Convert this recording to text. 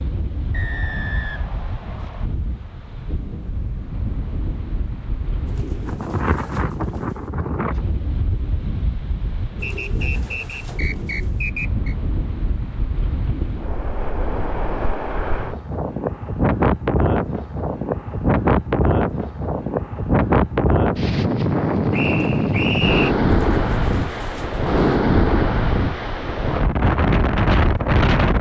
(no speech)